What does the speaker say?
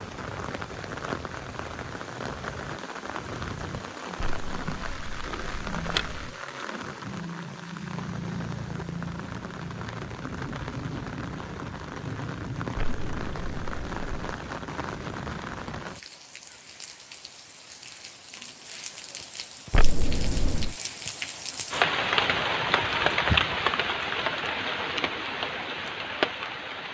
(no speech)